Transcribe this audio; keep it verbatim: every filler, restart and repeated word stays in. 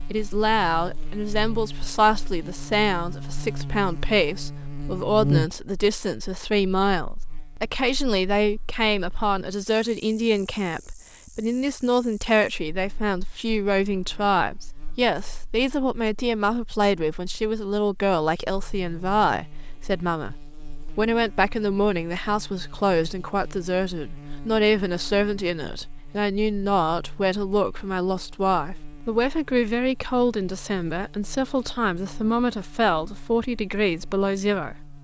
It is loud, and resembles precisely the sounds of a six pound piece of ordnance at the distance of three miles. Occasionally they came upon a deserted Indian camp, but in this northern territory they found few roving tribes. "Yes, these are what my dear mother played with when she was a little girl like Elsie and Vi," said mamma. "When I went back in the morning the house was closed and quite deserted, not even a servant in it, and I knew not where to look for my lost wife." The weather grew very cold in December, and several times the thermometer fell to forty degrees below zero.